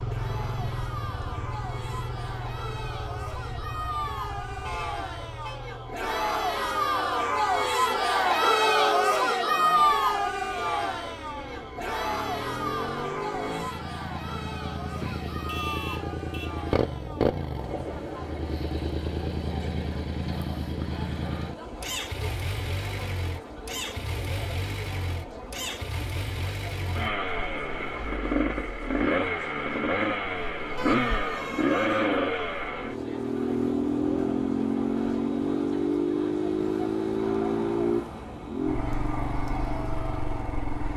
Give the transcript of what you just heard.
(no speech)